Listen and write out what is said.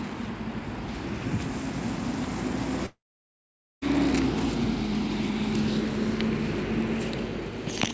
(no speech)